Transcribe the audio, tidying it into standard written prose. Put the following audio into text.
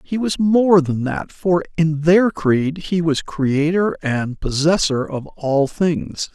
He was more than that, for in their creed he was creator and possessor of all things.